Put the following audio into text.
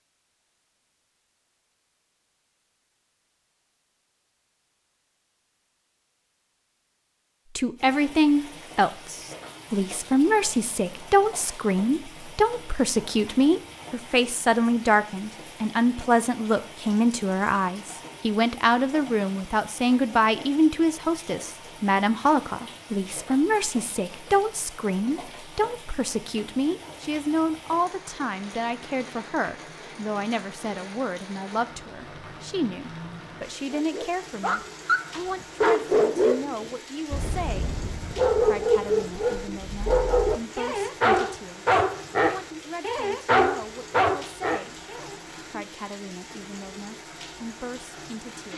To everything else. Please, for mercy's sake, don't scream. Don't persecute me. Her face suddenly darkened. An unpleasant look came into her eyes. He went out of the room without saying goodbye even to his hostess, Madame Holocaust. Please, for mercy's sake, don't scream. Don't persecute me. She has known all the time that I cared for her, though I never said a word of my love to her. She knew, but she didn't care for me. I want dreadfully to know what you will say, cried Catalina Ivanovna, and burst into tears. I want dreadfully to know what you will say, cried Catalina Ivanovna, and burst into tears.